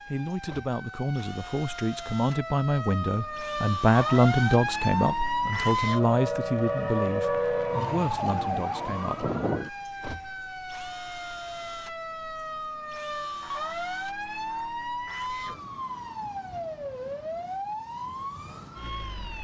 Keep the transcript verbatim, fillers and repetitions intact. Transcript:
He loitered about the corners of the four streets commanded by my window, and bad London dogs came up and told him lies that he didn't believe, and worse London dogs came up.